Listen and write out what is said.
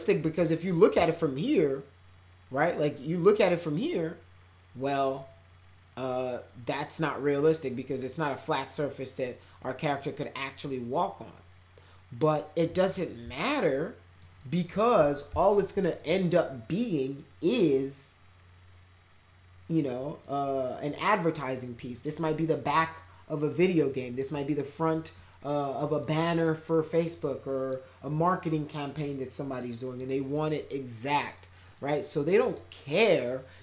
because if you look at it from here, right? Like you look at it from here, well, that's not realistic because it's not a flat surface that our character could actually walk on. But it doesn't matter because all it's going to end up being is, you know, an advertising piece. This might be the back of a video game. This might be the front of a banner for Facebook or a marketing campaign that somebody's doing and they want it exact, right? So they don't care